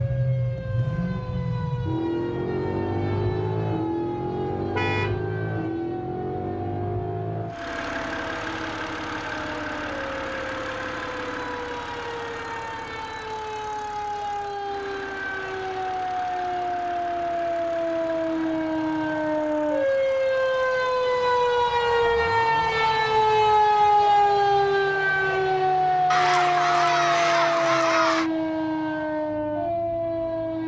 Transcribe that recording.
(no speech)